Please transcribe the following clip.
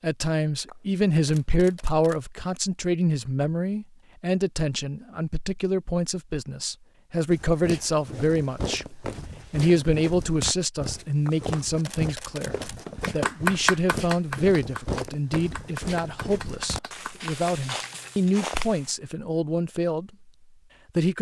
At times, even his impaired power of concentrating his memory and attention on particular points of business has recovered itself very much, and he has been able to assist us in making some things clear that we should have found very difficult, indeed, if not hopeless, without him. He knew points if an old one failed, that he could